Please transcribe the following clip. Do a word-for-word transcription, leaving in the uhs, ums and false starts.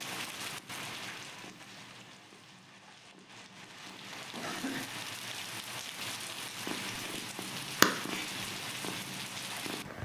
(no speech)